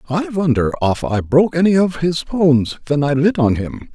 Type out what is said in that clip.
I wonder if I broke any of his bones when I lit on him.